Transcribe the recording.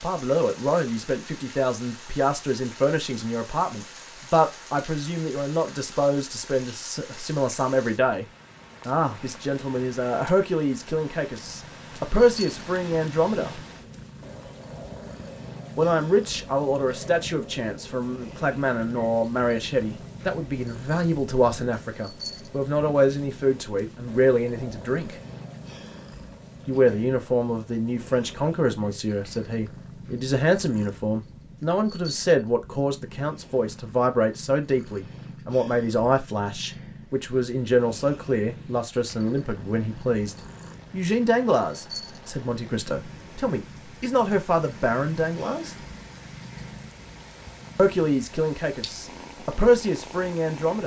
Parbleu, at Rome you spent 50,000 piastres in furnishings in your apartment, but I presume that you are not disposed to spend a similar sum every day. Ah, this gentleman is a Hercules killing Cacus, a Perseus freeing Andromeda. When I am rich, I will order a statue of Chance from Clagmannan or Mariachetti. That would be invaluable to us in Africa. We have not always any food to eat, and rarely anything to drink. You wear the uniform of the new French conquerors, monsieur, said he. It is a handsome uniform. No one could have said what caused the Count's voice to vibrate so deeply, and what made his eye flash, which was in general so clear, lustrous, and limpid when he pleased. Eugene Danglars, said Monte Cristo. Tell me, is not her father Baron Danglars? Hercules killing Cacus, a Perseus freeing Andromeda.